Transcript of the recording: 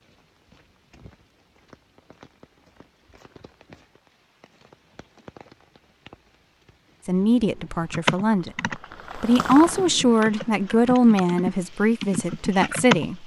His immediate departure for London, but he also assured that good old man of his brief visit to that city.